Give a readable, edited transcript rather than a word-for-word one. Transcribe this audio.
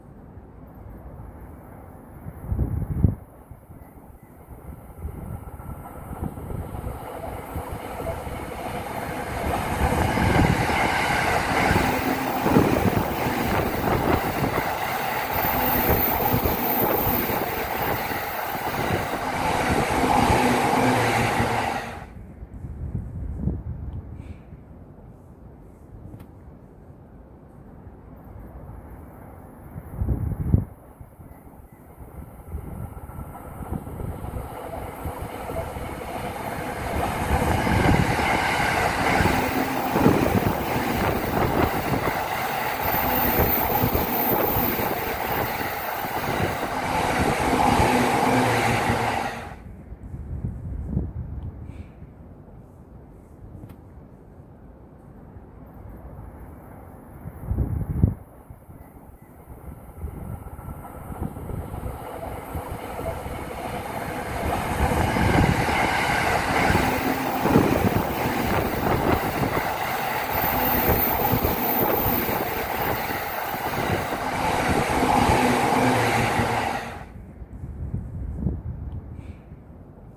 (no speech)